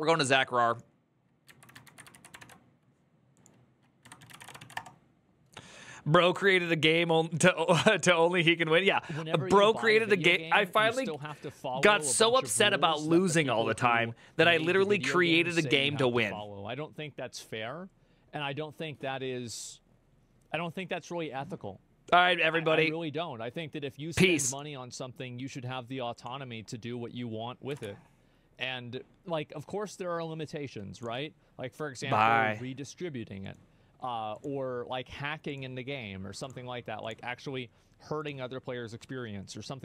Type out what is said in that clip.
We're going to Zachar. Bro created a game to only he can win. Yeah, bro created a game. I finally got so upset about losing all the time that I literally created a game to win. I don't think that's fair, and I don't think that is. I don't think that's really ethical. All right, everybody. I really don't. I think that if you spend money on something, you should have the autonomy to do what you want with it. And like, of course, there are limitations, right? Like, for example, redistributing it. Or like hacking in the game or something like that, like actually hurting other players' experience or something